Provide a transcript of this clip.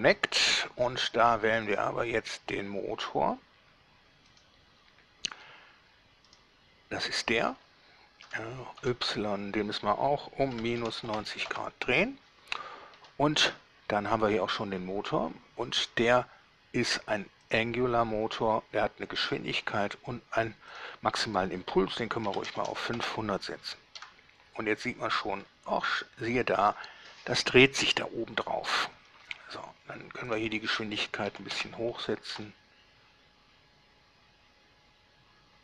Connect und da wählen wir aber jetzt den Motor. Das ist der. Y, den müssen wir auch um minus 90 Grad drehen. Und dann haben wir hier auch schon den Motor und der ist ein Angular Motor. Der hat eine Geschwindigkeit und einen maximalen Impuls. Den können wir ruhig mal auf 500 setzen. Und jetzt sieht man schon, auch siehe da, das dreht sich da oben drauf. So, dann können wir hier die Geschwindigkeit ein bisschen hochsetzen.